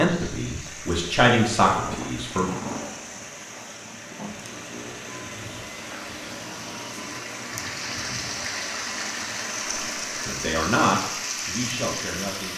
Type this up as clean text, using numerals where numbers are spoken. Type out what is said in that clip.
Xanthippe was chiding Socrates for if they are not, we shall care nothing.